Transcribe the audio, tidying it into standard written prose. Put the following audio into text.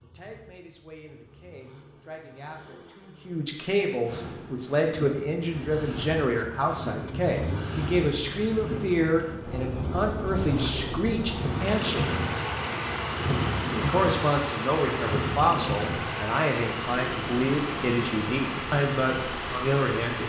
The tank made its way into the cave, dragging after it 2 huge cables, which led to an engine-driven generator outside the cave. He gave a scream of fear and an unearthly screech of answer. It corresponds to no recovered fossil, and I am inclined to believe it is unique. But on the other hand,